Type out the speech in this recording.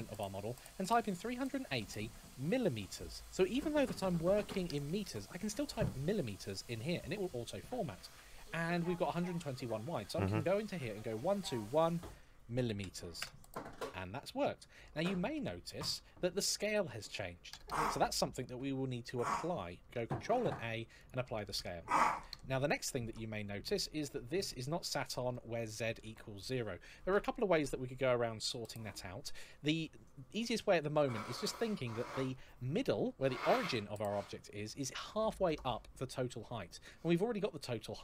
of our model and type in 380 millimeters. So even though that I'm working in meters, I can still type millimeters in here and it will auto format. And we've got 121 wide. So I can go into here and go 121 millimeters. And that's worked. Now you may notice that the scale has changed. So that's something that we will need to apply. Go Control and A and apply the scale. Now the next thing that you may notice is that this is not sat on where Z equals 0. There are a couple of ways that we could go around sorting that out. The easiest way at the moment is just thinking that the middle, where the origin of our object is halfway up the total height. And we've already got the total